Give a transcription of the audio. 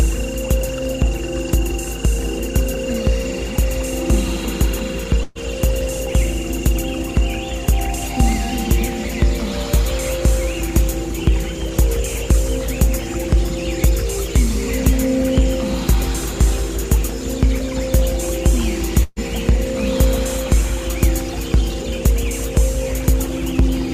(no speech)